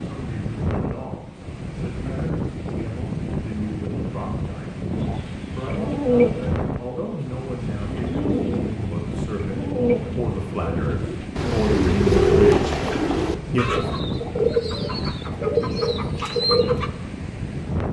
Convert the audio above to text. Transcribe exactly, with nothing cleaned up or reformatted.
Although no one now is what the serpent or the flat earth or the ridge,